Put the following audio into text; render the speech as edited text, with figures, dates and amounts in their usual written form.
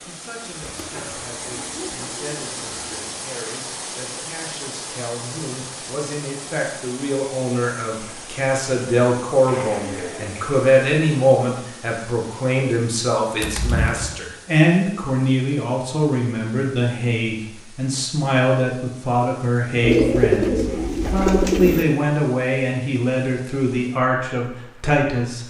To such an extent has its indebtedness been carried that Cassius Calhoun was in effect the real owner of Casa del Corvo and could at any moment have proclaimed himself its master. And Cornelia also remembered the Hague and smiled at the thought of her Hague friends. Finally they went away and he led her through the Arch of Titus